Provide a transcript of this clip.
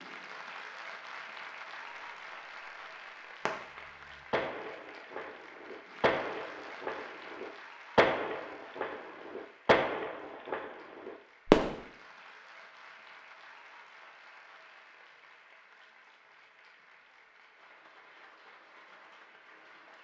(no speech)